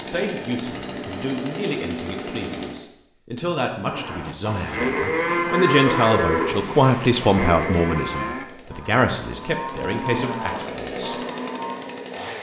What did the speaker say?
state of beauty can do nearly anything it pleases, until that much to be desired day when the Gentile vote shall quietly swamp out Mormonism, but the garrison is kept there in case of accidents.